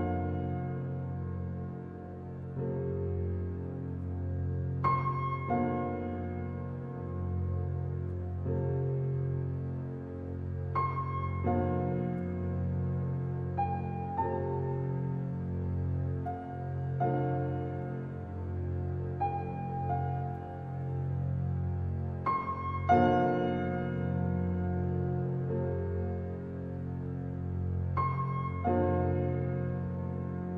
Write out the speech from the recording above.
(no speech)